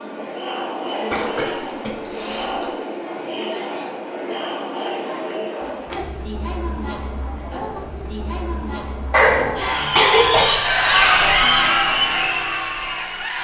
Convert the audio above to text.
(no speech)